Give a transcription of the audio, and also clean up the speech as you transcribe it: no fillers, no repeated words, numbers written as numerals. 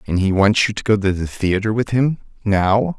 and he wants you to go to the theater with him now,